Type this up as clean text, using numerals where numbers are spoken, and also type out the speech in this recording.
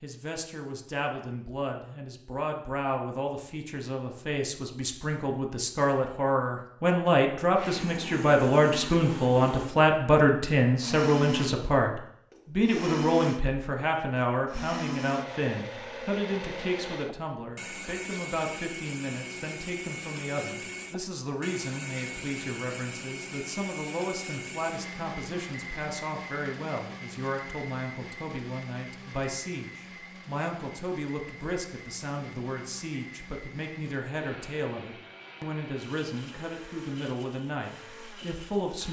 His vesture was dabbled in blood, and his broad brow, with all the features of a face, was besprinkled with the scarlet horror. When light, drop this mixture by the large spoonful onto flat buttered tins, several inches apart. Beat it with a rolling pin for half an hour, pounding it out thin. Cut it into cakes with a tumbler. Bake them about 15 minutes, then take them from the oven. This is the reason, may it please your reverences, that some of the lowest and flattest compositions pass off very well, as Yorick told my Uncle Toby one night, by siege. My Uncle Toby looked brisk at the sound of the word siege, but could make neither head or tail of it. When it has risen, cut it through the middle with a knife. If full of